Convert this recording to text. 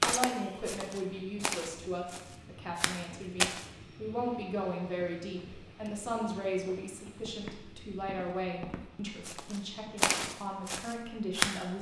lighting equipment would be useless to us, the captain answered me. We won't be going very deep, and the sun's rays will be sufficient to light our way in checking upon the current condition of the